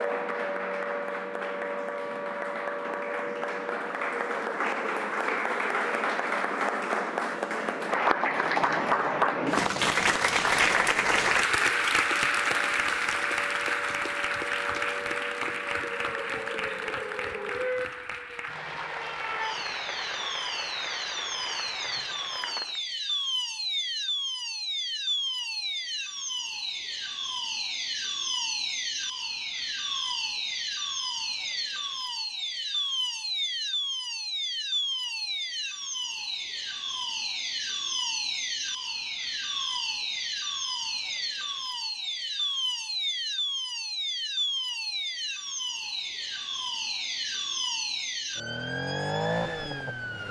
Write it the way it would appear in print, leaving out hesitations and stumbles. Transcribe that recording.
(no speech)